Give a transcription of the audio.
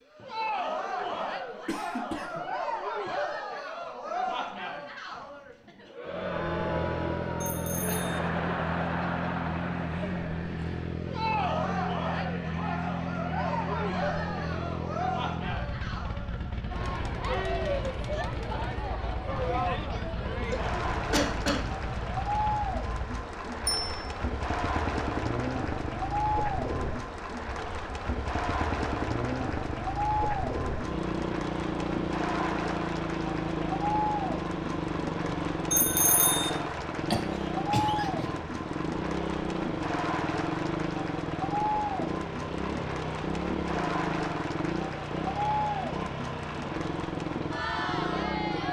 (no speech)